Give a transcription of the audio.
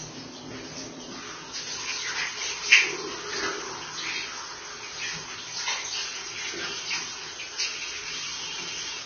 (no speech)